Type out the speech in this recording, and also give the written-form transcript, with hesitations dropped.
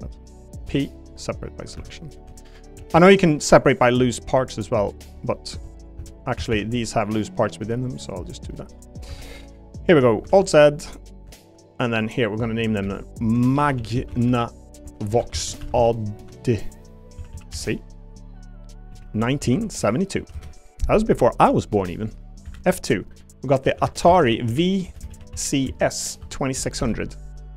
P, separate by selection. I know you can separate by loose parts as well, but actually these have loose parts within them, so I'll just do that. Here we go, Alt-Z, and then here we're going to name them Magnavox Odyssey 1972. That was before I was born even. F2, we got the Atari VCS 2600.